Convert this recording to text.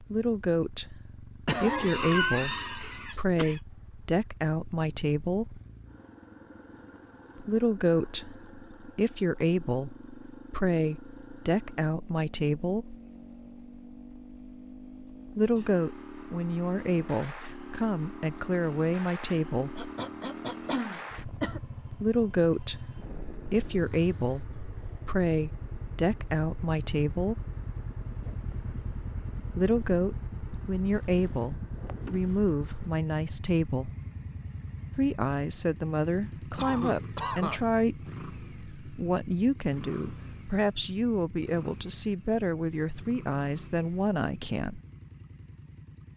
Little goat, if you're able, pray deck out my table. Little goat, if you're able, pray deck out my table. Little goat, when you are able, come and clear away my table. Little goat, if you're able, pray deck out my table. Little goat, when you're able, remove my nice table. 3 Eyes, said the mother, climb up and try what you can do. Perhaps you will be able to see better with your 3 eyes than 1 eye can.